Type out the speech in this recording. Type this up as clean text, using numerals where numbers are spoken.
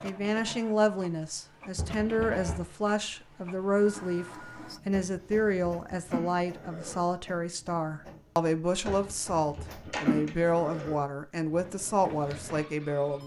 a vanishing loveliness, as tender as the flush of the rose leaf and as ethereal as the light of a solitary star. Of a bushel of salt in a barrel of water, and with the salt water slake a barrel of